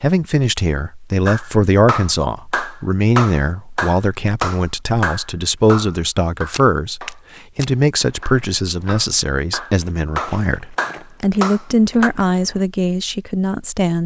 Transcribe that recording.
Having finished here, they left for the Arkansas, remaining there while their captain went to Taos to dispose of their stock of furs and to make such purchases of necessaries as the men required. And he looked into her eyes with a gaze she could not stand.